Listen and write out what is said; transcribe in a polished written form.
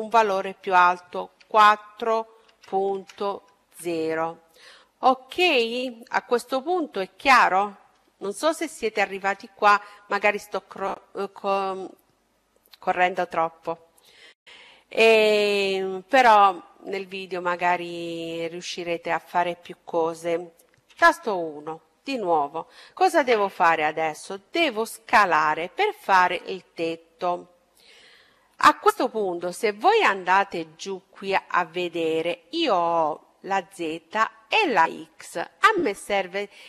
un valore più alto, 4.0. Ok, a questo punto è chiaro? Non so se siete arrivati qua, magari sto correndo troppo, però nel video magari riuscirete a fare più cose. Tasto 1, di nuovo. Cosa devo fare adesso? Devo scalare per fare il tetto. A questo punto, se voi andate giù qui a vedere, io ho la Z e la X. A me serve